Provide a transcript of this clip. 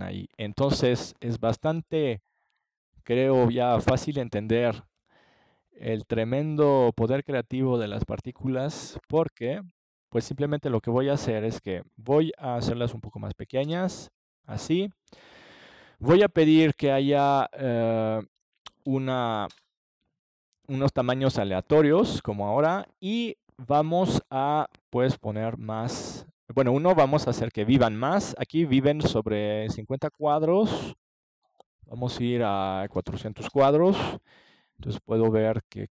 ahí. Entonces es bastante, creo, ya fácil entender el tremendo poder creativo de las partículas, porque pues simplemente lo que voy a hacer es que voy a hacerlas un poco más pequeñas, así. Voy a pedir que haya unos tamaños aleatorios, como ahora, y vamos a pues poner más, bueno, vamos a hacer que vivan más. Aquí viven sobre 50 cuadros, vamos a ir a 400 cuadros. Entonces puedo ver que